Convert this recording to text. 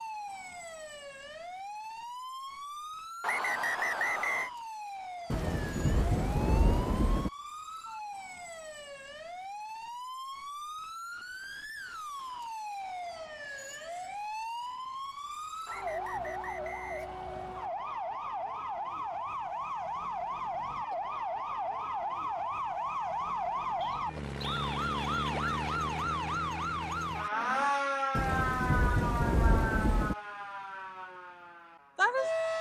That is